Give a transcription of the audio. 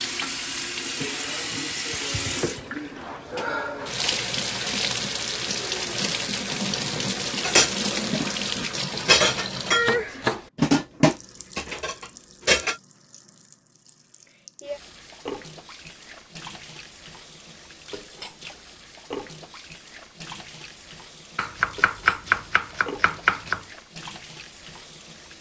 (no speech)